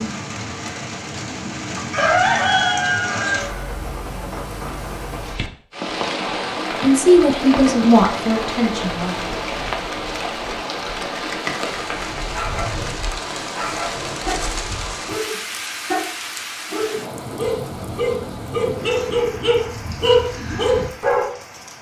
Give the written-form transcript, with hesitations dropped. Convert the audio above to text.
And see what he doesn't want for attention of.